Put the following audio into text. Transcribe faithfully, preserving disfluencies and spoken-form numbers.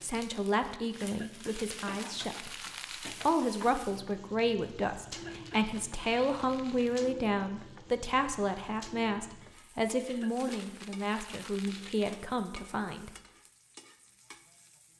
Sancho laughed eagerly, with his eyes shut. All his ruffles were gray with dust, and his tail hung wearily down, the tassel at half-mast, as if in mourning for the master whom he had come to find.